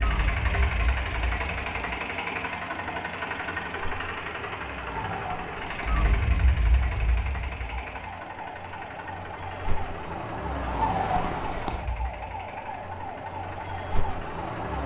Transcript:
(no speech)